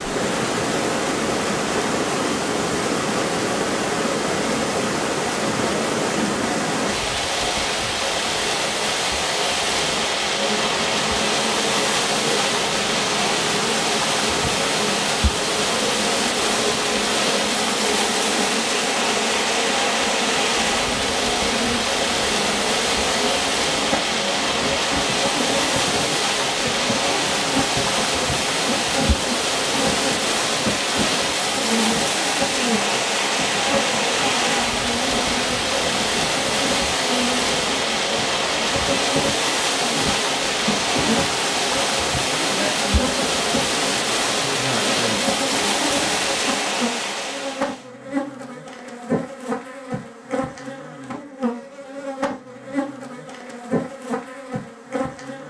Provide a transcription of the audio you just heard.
(no speech)